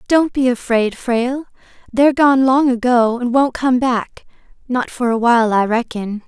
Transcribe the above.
Don't be afraid, Frail. They're gone long ago and won't come back. Not for a while, I reckon.